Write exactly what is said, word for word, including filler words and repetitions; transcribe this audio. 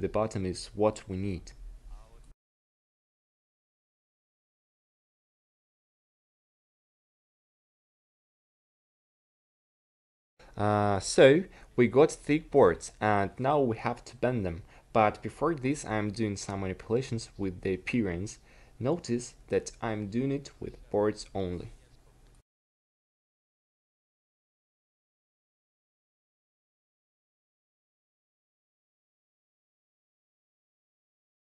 The bottom is what we need. Uh, so we got thick boards and now we have to bend them. But before this, I'm doing some manipulations with the appearance. Notice that I'm doing it with boards only.